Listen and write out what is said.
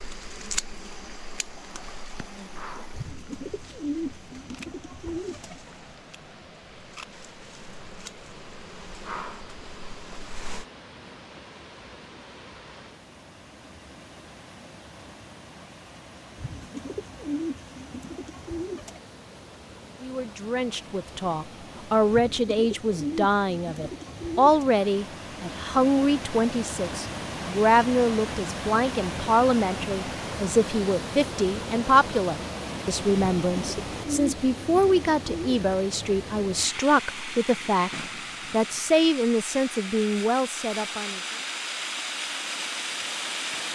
We were drenched with talk. Our wretched age was dying of it. Already, at hungry 26, Gravener looked as blank and parliamentary as if he were 50 and popular. This remembrance, since before we got to Ebury Street, I was struck with the fact that, save in the sense of being well set up on